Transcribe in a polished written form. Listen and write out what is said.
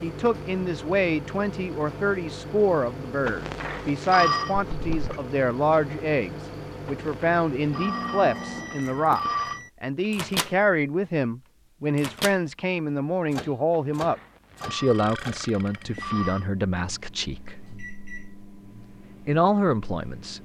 He took in this way 20 or 30 score of the birds, besides quantities of their large eggs, which were found in deep clefts in the rock, and these he carried with him when his friends came in the morning to haul him up. She allowed concealment to feed on her damask cheek. In all her employments,